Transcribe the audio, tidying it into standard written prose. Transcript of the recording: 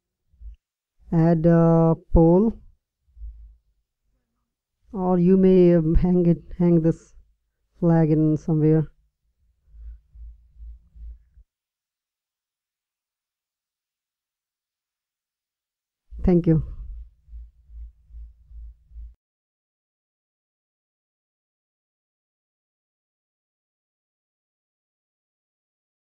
add a pole, or you may hang this flag in somewhere. Thank you.